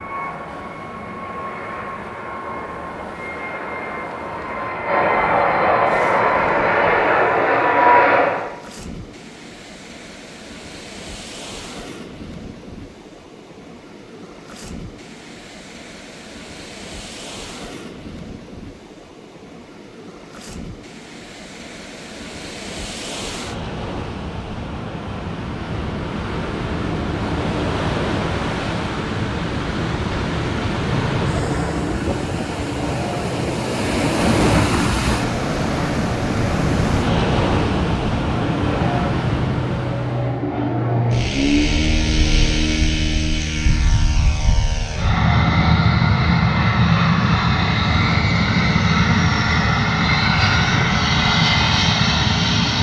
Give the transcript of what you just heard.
(no speech)